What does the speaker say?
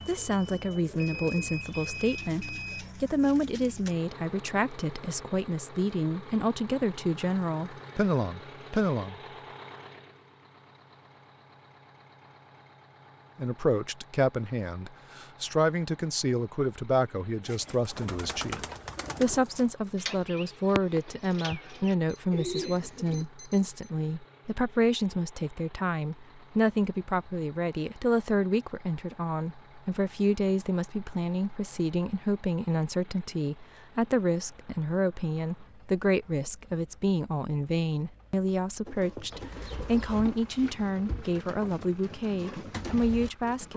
This sounds like a reasonable and sensible statement, yet the moment it is made I retract it as quite misleading and altogether too general. Penelon. And approached, cap in hand, striving to conceal a quid of tobacco he had just thrust into his cheek. The substance of this letter was forwarded to Emma in a note from Mrs. Weston, instantly. The preparations must take their time. Nothing could be properly ready till the 3rd week were entered on, and for a few days they must be planning, proceeding, and hoping in uncertainty, at the risk, in her opinion, the great risk of its being all in vain. Elias approached, and calling each in turn, gave her a lovely bouquet from a huge basket